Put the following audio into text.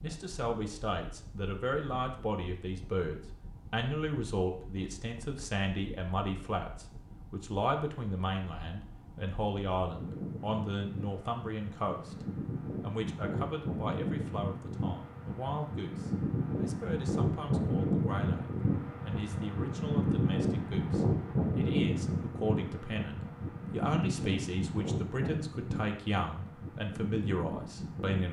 Mr. Selby states that a very large body of these birds annually resort to the extensive sandy and muddy flats which lie between the mainland and Holy Island on the Northumbrian coast, and which are covered by every flow of the time. The wild goose. This bird is sometimes called the greylag, and is the original of the domestic goose. It is, according to Pennant, the only species which the Britons could take young and familiarise.